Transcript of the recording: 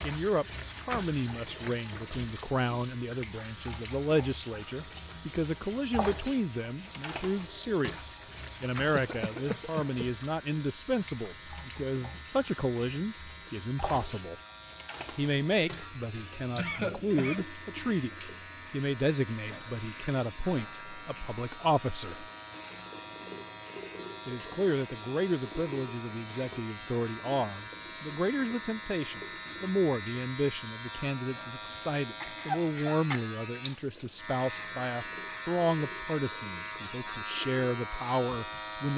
In Europe, harmony must reign between the Crown and the other branches of the legislature, because a collision between them may prove serious. In America, this harmony is not indispensable, because such a collision is impossible. He may make, but he cannot conclude, a treaty. He may designate, but he cannot appoint, a public officer. It is clear that the greater the privileges of the executive authority are, the greater is the temptation, the more the ambition of the candidates is excited, the more warmly are their interests espoused by a throng of partisans who hope to share the power when